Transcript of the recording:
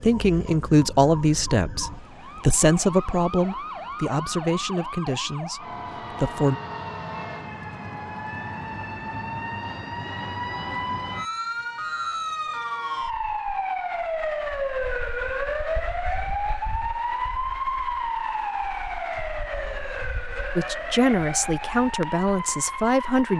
Thinking includes all of these steps: the sense of a problem, the observation of conditions, the which generously counterbalances 500